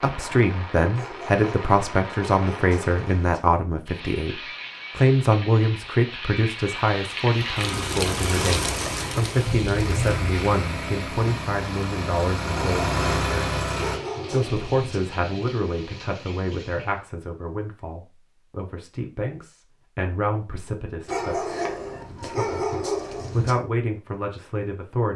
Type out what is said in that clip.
Upstream, then, headed the prospectors on the Fraser in that autumn of '58. Claims on Williams Creek produced as high as 40 pounds of gold in a day. From '59 to '71 came $25 million in gold. Those with horses had literally to cut the way with their axes over windfall, over steep banks, and round precipitous cliffs. Without waiting for legislative authority,